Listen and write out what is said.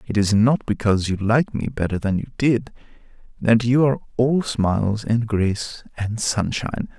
It is not because you like me better than you did that you are all smiles and grace and sunshine.